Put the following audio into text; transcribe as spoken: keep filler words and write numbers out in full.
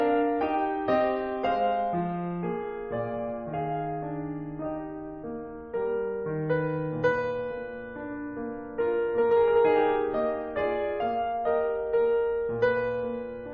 (no speech)